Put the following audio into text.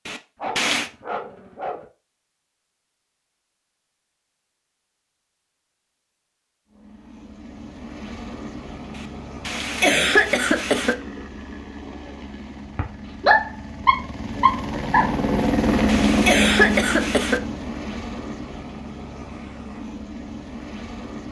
(no speech)